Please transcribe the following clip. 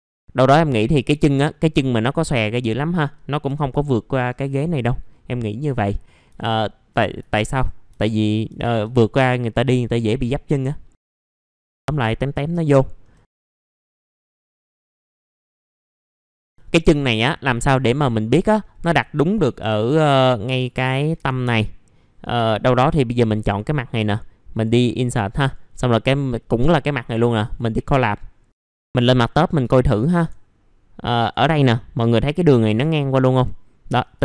Đâu đó em nghĩ thì cái chân mà nó có xòe ra dữ lắm ha, nó cũng không có vượt qua cái ghế này đâu, em nghĩ như vậy. Tại sao? Tại vì vượt qua người ta đi, người ta dễ bị dấp chân á. Tóm lại tém nó vô. Cái chân này á, làm sao để mà mình biết á, nó đặt đúng được ở ngay cái tâm này. Đâu đó thì bây giờ mình chọn cái mặt này nè, mình đi insert ha, xong rồi cũng là cái mặt này luôn nè, mình đi collab, mình lên mặt top mình coi thử ha. Ở đây nè, mọi người thấy cái đường này nó ngang qua luôn không? Đó,